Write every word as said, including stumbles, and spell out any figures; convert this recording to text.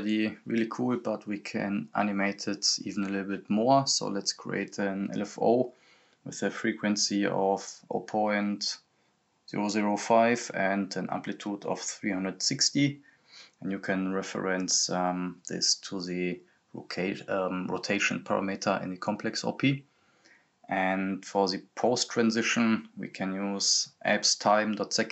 really cool, but we can animate it even a little bit more. So let's create an L F O with a frequency of zero point zero zero five and an amplitude of three hundred sixty. And you can reference um, this to the um, rotation parameter in the complex O P. And for the post transition, we can use abs time.sec